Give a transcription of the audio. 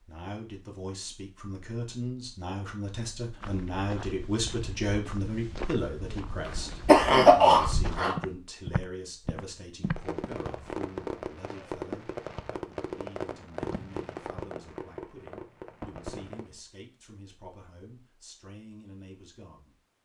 Now did the voice speak from the curtains, now from the tester, and now did it whisper to Job from the very pillow that he pressed. Was he vagrant, hilarious, devastating porker, or a fool, bloody fellow, that would bleed into many fathoms of black pudding? You would see him escaped from his proper home, straying in a neighbour's garden.